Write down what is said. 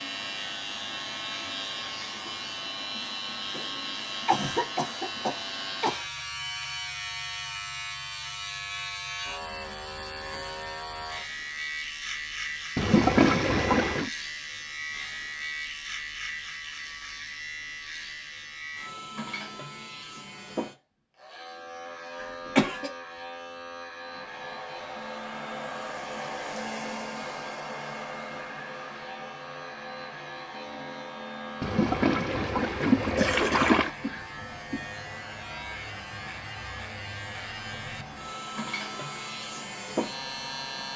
(no speech)